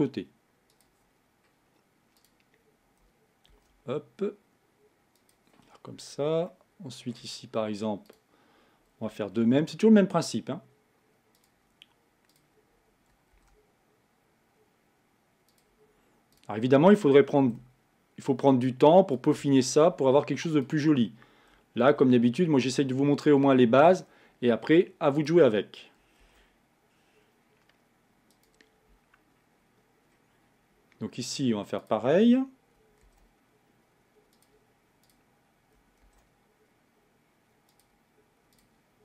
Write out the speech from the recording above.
côté. Hop, comme ça. Ensuite ici par exemple, on va faire de même. C'est toujours le même principe, hein. Alors évidemment, il faut prendre du temps pour peaufiner ça, pour avoir quelque chose de plus joli. Là, comme d'habitude, moi j'essaye de vous montrer au moins les bases, et après, à vous de jouer avec. Donc ici, on va faire pareil.